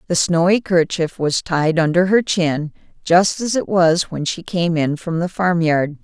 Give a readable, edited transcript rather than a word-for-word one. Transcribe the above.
The snowy kerchief was tied under her chin, just as it was when she came in from the farmyard.